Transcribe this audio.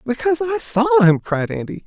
Because I saw him, cried Andy.